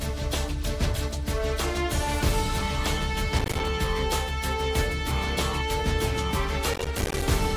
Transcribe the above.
(no speech)